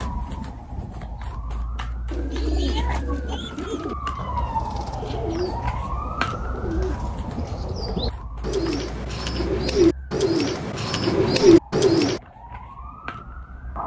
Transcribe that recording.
(no speech)